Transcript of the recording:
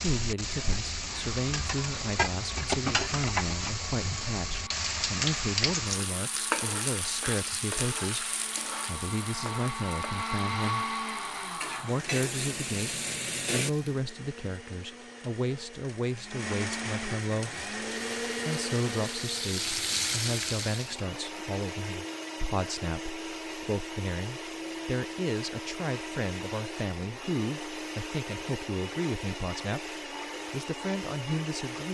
Two of Lady Tippins, surveying through her eyeglass, considered a fine man and quite a catch. And Anthony Mortimer remarks, with a little spirit as he approaches, "I believe this is my fellow, confound him." More carriages at the gate, and lo the rest of the characters, a waste, my Tremlow. And so drops asleep, and has galvanic starts all over him. Podsnap, quoth Veneering, there is a tried friend of our family who, I think and hope you will agree with me, Podsnap, is the friend on whom this